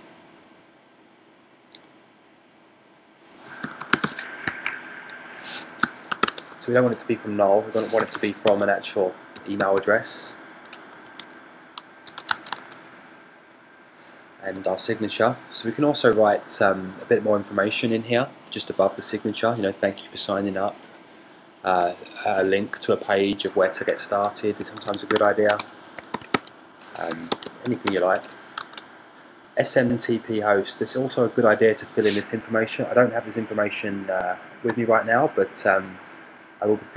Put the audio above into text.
So we don't want it to be from null, we don't want it to be from an actual email address. And our signature. So we can also write a bit more information in here, just above the signature, you know, thank you for signing up. A link to a page of where to get started is sometimes a good idea. Anything you like. SMTP host, it's also a good idea to fill in this information. I don't have this information with me right now, but I will